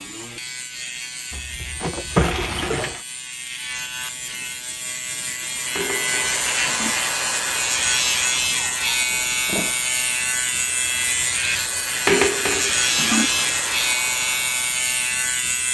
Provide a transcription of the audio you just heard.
(no speech)